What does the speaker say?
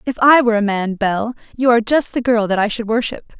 If I were a man, Belle, you are just the girl that I should worship.